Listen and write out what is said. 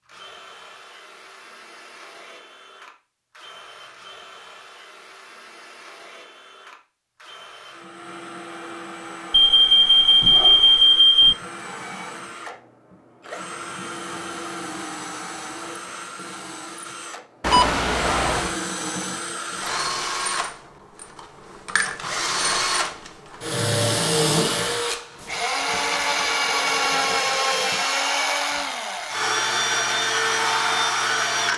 (no speech)